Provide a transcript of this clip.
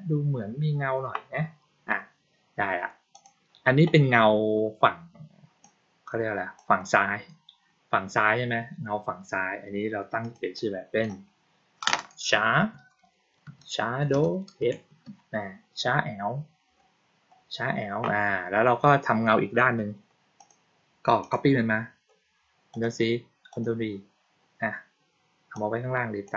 ดูเหมือนมีเงาหน่อยนะได้ละอันนี้เป็นเงาฝั่งเขาเรียกอะไรฝั่งซ้ายใช่ไหมเงาฝั่งซ้ายอันนี้เราตั้งเปลี่ยนชื่อแบบเป็น shadow f shadow แล้วเราก็ทำเงาอีกด้านหนึ่งก็ copy มันมาCtrl+C Ctrl+Vเอามาไว้ข้างล่างเลย